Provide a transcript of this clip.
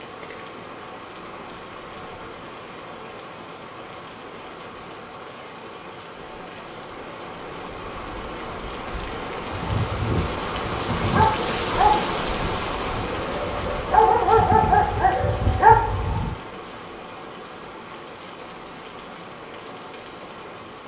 (no speech)